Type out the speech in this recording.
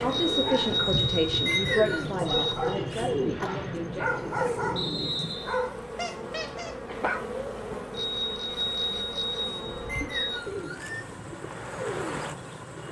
After sufficient cogitation, he broke silence and exactly beyond the objective.